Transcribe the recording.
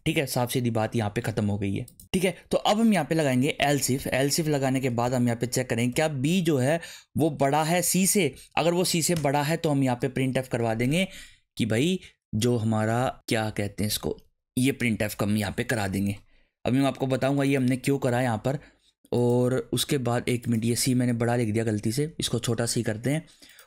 ठीक है, साफ सीधी बात यहाँ पे खत्म हो गई है। ठीक है, तो अब हम यहाँ पे लगाएंगे एलसिफ लगाने के बाद हम यहाँ पे चेक करेंगे क्या बी जो है वो बड़ा है सी से। अगर वो सी से बड़ा है तो हम यहाँ पे प्रिंट एफ करवा देंगे कि भाई जो हमारा क्या कहते हैं इसको, ये प्रिंट एफ का हम यहाँ पे करा देंगे। अभी मैं आपको बताऊंगा ये हमने क्यों करा यहाँ पर। और उसके बाद 1 मिनट, ये सी मैंने बड़ा लिख दिया गलती से, इसको छोटा सी करते हैं।